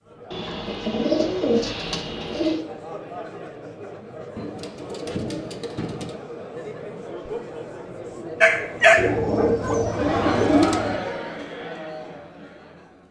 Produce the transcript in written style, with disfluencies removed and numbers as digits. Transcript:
(no speech)